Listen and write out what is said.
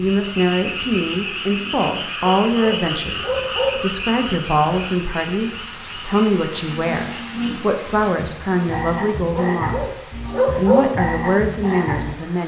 You must narrate to me, in full, all your adventures. Describe your balls and parties. Tell me what you wear, what flowers crown your lovely golden locks, and what are your words and manners of the men